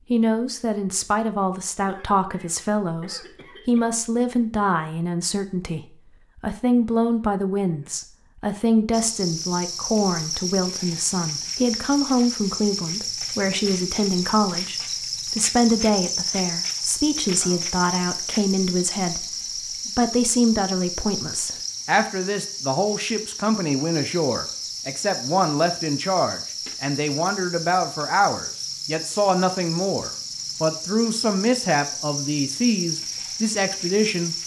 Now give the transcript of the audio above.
He knows that in spite of all the stout talk of his fellows, he must live and die in uncertainty, a thing blown by the winds, a thing destined like corn to wilt in the sun. He had come home from Cleveland, where she was attending college, to spend a day at the fair. Speeches he had thought out came into his head, but they seemed utterly pointless. After this, the whole ship's company went ashore, except one left in charge, and they wandered about for hours, yet saw nothing more. But through some mishap of the seas, this expedition